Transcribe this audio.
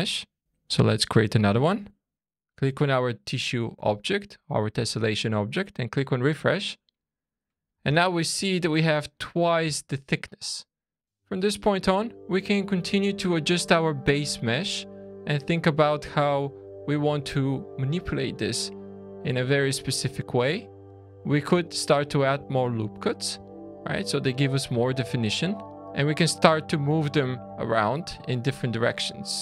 So let's create another one. Click on our tissue object, our tessellation object, and click on refresh. And now we see that we have twice the thickness. From this point on, we can continue to adjust our base mesh and think about how we want to manipulate this in a very specific way. We could start to add more loop cuts, right? So they give us more definition, and we can start to move them around in different directions.